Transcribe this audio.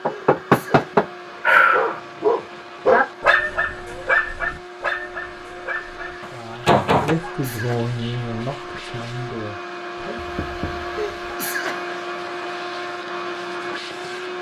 Esse zoninho norteando.